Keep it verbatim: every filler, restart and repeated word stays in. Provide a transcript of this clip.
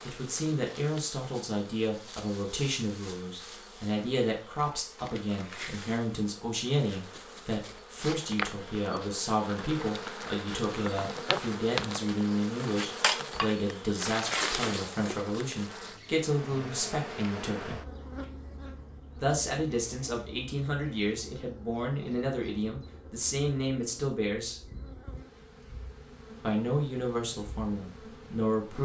it would seem that Aristotle's idea of a rotation of rulers, an idea that crops up again in Harrington's Oceania, that first utopia of the sovereign people, a utopia that, if you get his reading in English, played a disastrous part in the French Revolution, gets a little respect in utopia. Thus, at a distance of eighteen hundred years, it had borne, in another idiom, the same name it still bears, by no universal formula, nor